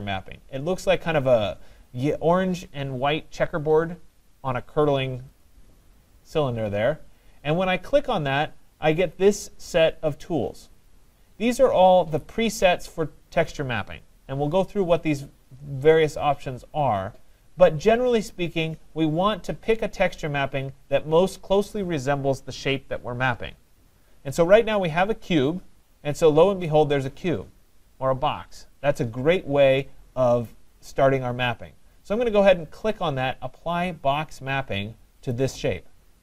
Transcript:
mapping. It looks like kind of a orange and white checkerboard on a curdling cylinder there. And when I click on that, I get this set of tools. These are all the presets for texture mapping. And we'll go through what these various options are. But generally speaking, we want to pick a texture mapping that most closely resembles the shape that we're mapping. And so right now we have a cube. And so lo and behold, there's a cube or a box. That's a great way of starting our mapping. So I'm going to go ahead and click on that, apply box mapping to this shape.